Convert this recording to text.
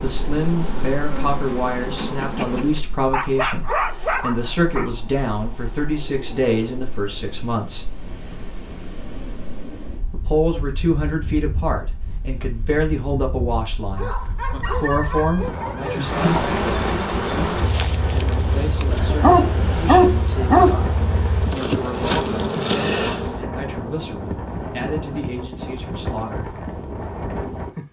The slim, bare copper wires snapped on the least provocation, and the circuit was down for 36 days in the first 6 months. The poles were 200 feet apart and could barely hold up a wash line. Chloroform, mattress replaced with and nitroglycerin added to the agencies for slaughter.